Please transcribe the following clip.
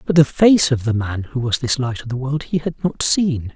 But the face of the man who was this light of the world he had not seen.